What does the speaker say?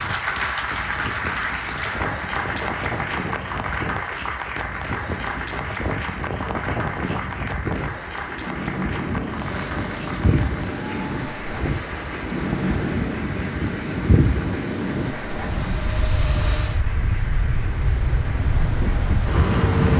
(no speech)